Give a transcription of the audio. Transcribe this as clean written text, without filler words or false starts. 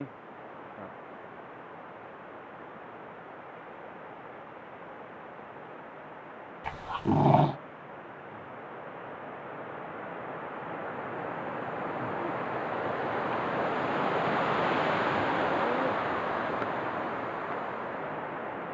(no speech)